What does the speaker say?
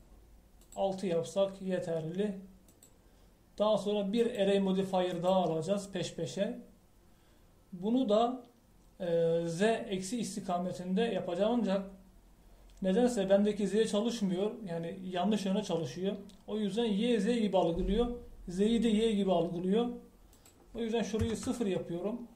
6 yapsak yeterli. Daha sonra bir array modifier daha alacağız peş peşe. Bunu da z eksi istikametinde yapacağım, ancak nedense bendeki z çalışmıyor. Yani yanlış yöne çalışıyor. O yüzden y z gibi algılıyor. Z'yi de y gibi algılıyor. O yüzden şurayı 0 yapıyorum.